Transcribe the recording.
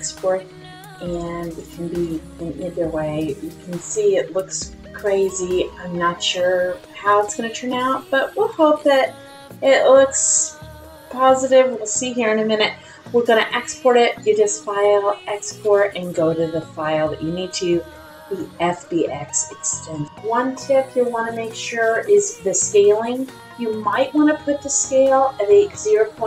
export, and it can be in either way. You can see it looks crazy. I'm not sure how it's going to turn out, but we'll hope that it looks positive. We'll see here in a minute. We're going to export it. You just file, export, and go to the file that you need to, the FBX extension. One tip you want to make sure is the scaling. You might want to put the scale at a 0.5